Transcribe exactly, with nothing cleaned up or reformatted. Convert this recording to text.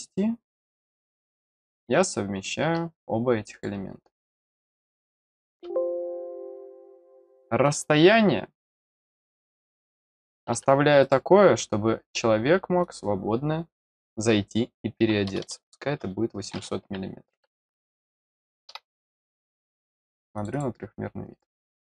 я совмещаю оба этих элемента. Расстояние оставляю такое, чтобы человек мог свободно зайти и переодеться. Пускай это будет восемьсот миллиметров. Смотрю на трехмерный вид.